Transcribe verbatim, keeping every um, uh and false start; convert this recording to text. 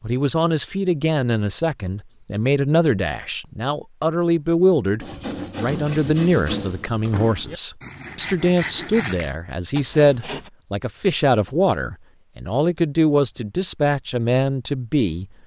But he was on his feet again in a second and made another dash, now utterly bewildered, right under the nearest of the coming horses. Mister Dance stood there, as he said, like a fish out of water, and all he could do was to dispatch a man to B